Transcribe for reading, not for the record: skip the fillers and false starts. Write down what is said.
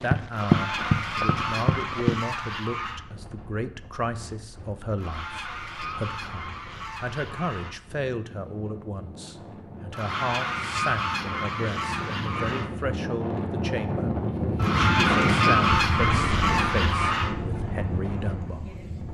That hour, which Margaret Wilmot had looked as the great crisis of her life, had come, and her courage failed her all at once, and her heart sank in her breast on the very threshold of the chamber, where she was to stand face to face with Henry Dunbar.